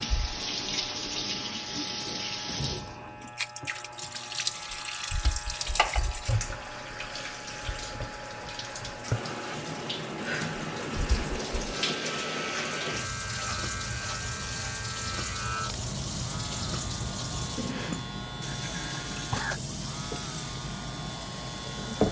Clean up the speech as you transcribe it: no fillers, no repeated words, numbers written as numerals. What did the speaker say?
(no speech)